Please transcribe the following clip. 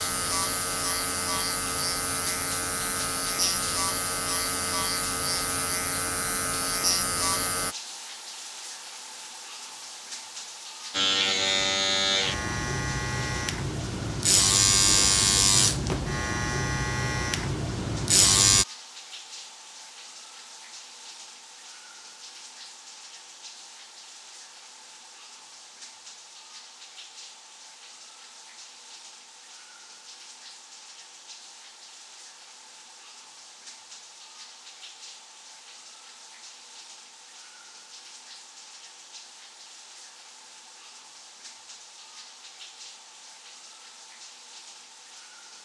(no speech)